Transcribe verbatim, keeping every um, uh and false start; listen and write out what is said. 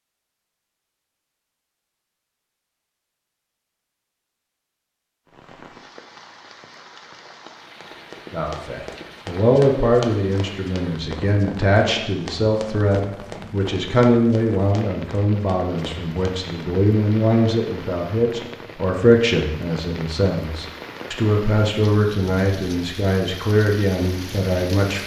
The lower part of the instrument is again attached to the silk thread, which is cunningly wound on coned bottoms from which the balloon unwinds it without hitch or friction as it ascends. To have passed over tonight and the sky is clear again, but I much